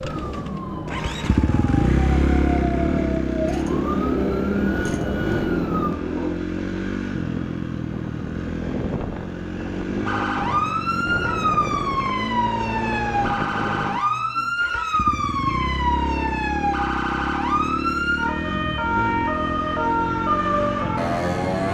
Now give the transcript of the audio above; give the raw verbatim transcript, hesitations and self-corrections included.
(no speech)